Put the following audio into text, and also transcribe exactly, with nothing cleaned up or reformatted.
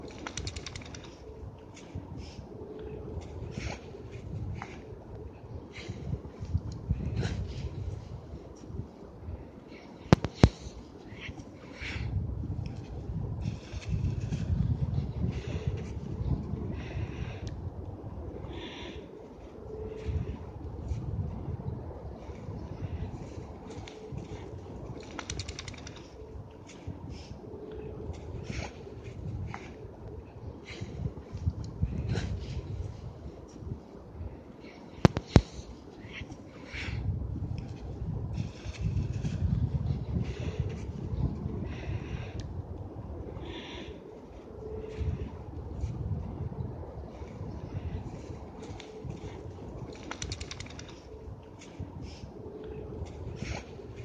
(no speech)